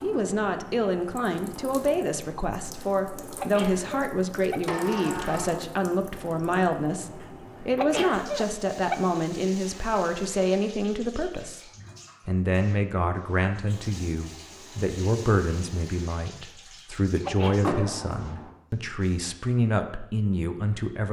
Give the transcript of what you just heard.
He was not ill-inclined to obey this request, for, though his heart was greatly relieved by such unlooked-for mildness, it was not just at that moment in his power to say anything to the purpose. And then may God grant unto you that your burdens may be light, through the joy of his Son, a tree springing up in you unto everlasting